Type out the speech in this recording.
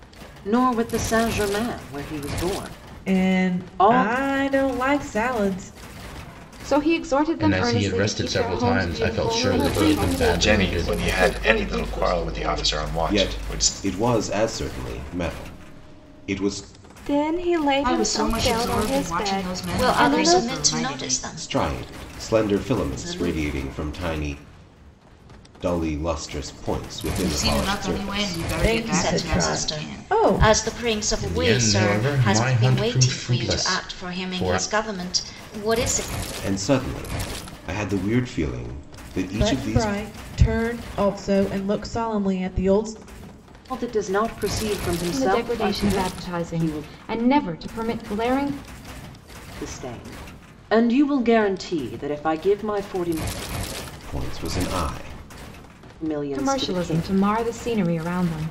Nor with the Saint-Germain, where he was born. And I don't like salads. So he exhorted them earnestly. And as he had rested several times, I felt sure that he had been bad. Jenny, when you had any little quarrel with the officer on watch, yet it was as certainly metal. It was. Then he laid himself down on his bed. Will others omit to notice them? Striated, slender filaments radiating from tiny, dully lustrous points within the polished surface. Oh. As the Prince of Windsor has been waiting for you to act for him in his government, what is it? And suddenly, I had the weird feeling that each of these... Fry turned also and looked solemnly at the old... that does not proceed from himself... The degradation of advertising, and never to permit glaring... disdain. And you will guarantee that if I give my 40 points was an eye. Millions commercialism to mar the scenery around them.